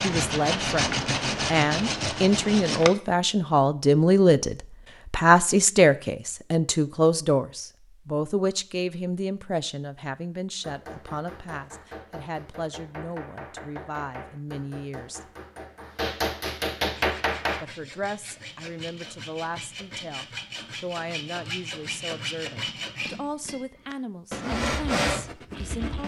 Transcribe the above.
He was led from, and, entering an old-fashioned hall dimly lighted, past a staircase and 2 closed doors, both of which gave him the impression of having been shut upon a past that had pleasured no one to revive in many years. But her dress I remember to the last detail, though I am not usually so observant. But also with animals and plants. It is impossible.